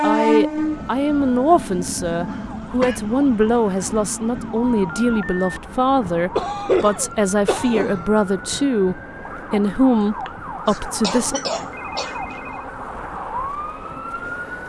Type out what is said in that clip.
I am an orphan, sir, who at one blow has lost not only a dearly beloved father, but, as I fear, a brother too, in whom, up to this...